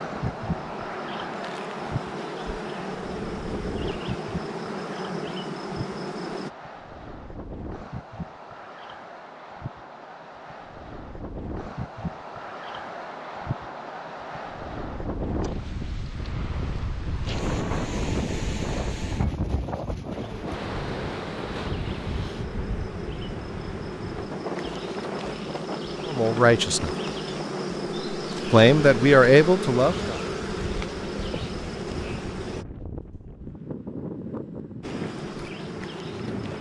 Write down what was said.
Righteousness. Claim that we are able to love God.